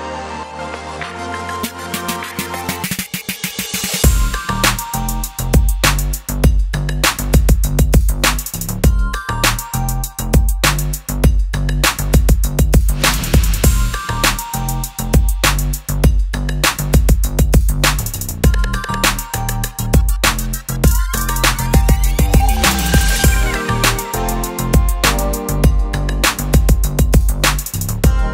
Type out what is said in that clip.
(no speech)